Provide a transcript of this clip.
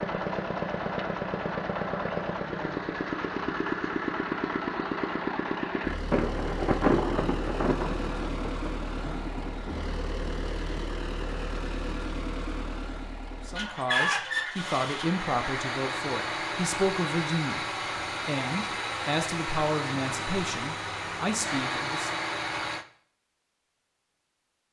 Some cause, he thought it improper to vote for it. He spoke of Virginia. And, as to the power of emancipation, I speak of the